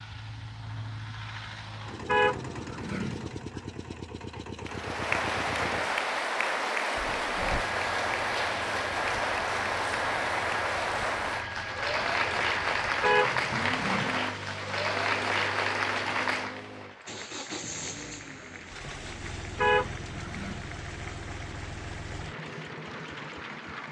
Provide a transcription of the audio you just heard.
(no speech)